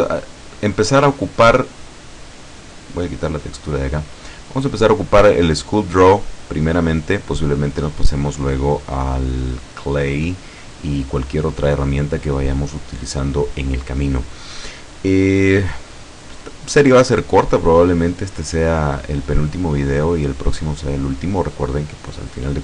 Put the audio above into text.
a empezar a ocupar, voy a quitar la textura de acá, vamos a empezar a ocupar el Sculpt Draw primeramente, posiblemente nos pasemos luego al Clay y cualquier otra herramienta que vayamos utilizando en el camino. Serie va a ser corta, probablemente este sea el penúltimo video y el próximo sea el último. Recuerden que pues al final de